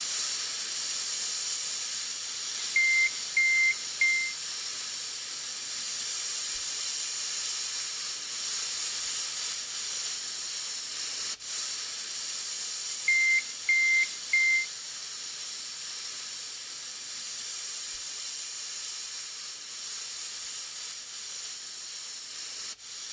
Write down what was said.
(no speech)